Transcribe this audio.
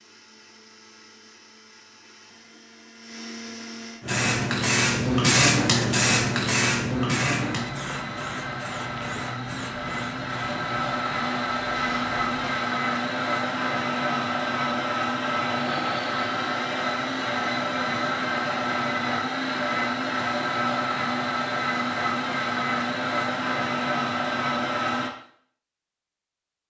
(no speech)